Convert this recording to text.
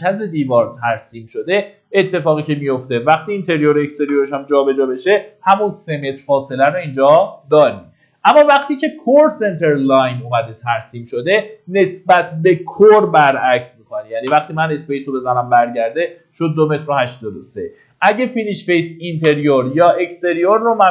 مرکز دیوار ترسیم شده، اتفاقی که میفته وقتی اینتریور و اکستریورش هم جابجا بشه همون 3 متر فاصله رو اینجا داریم. اما وقتی که کور سنتر لاین اومده ترسیم شده، نسبت به کور برعکس میکنه. یعنی وقتی من اسپیس رو بزنم برگرده شد 2 متر و 83. اگه فینیش فیس اینتریور یا اکستریور رو من